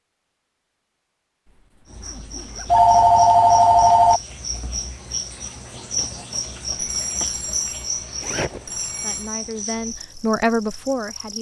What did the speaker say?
That neither then nor ever before had he